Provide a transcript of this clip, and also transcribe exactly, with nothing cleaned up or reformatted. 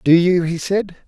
Do you, he said.